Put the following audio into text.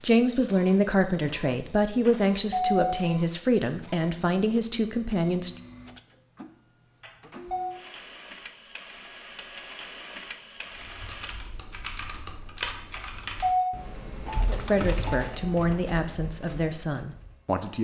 James was learning the carpenter trade, but he was anxious to obtain his freedom, and finding his two companions Fredericksburg to mourn the absence of their son. Quantity